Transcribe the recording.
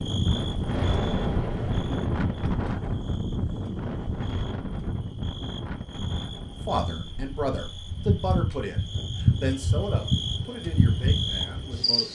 Father and brother, the butter put in. Then soda, put it in your bake pan with about